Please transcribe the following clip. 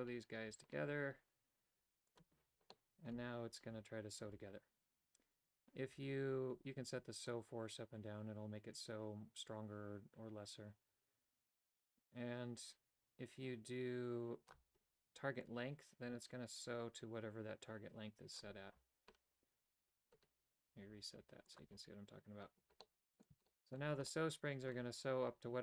these guys together, and now it's going to try to sew together. If you can set the sew force up and down, it'll make it sew stronger or lesser. And if you do target length, then it's going to sew to whatever that target length is set at. Let me reset that so you can see what I'm talking about. So now the sew springs are going to sew up to whatever